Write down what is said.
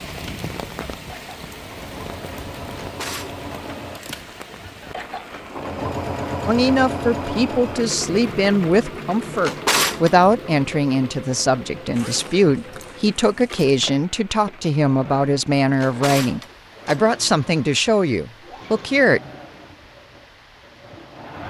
Long enough for people to sleep in with comfort. Without entering into the subject in dispute, he took occasion to talk to him about his manner of writing. I brought something to show you. Look here.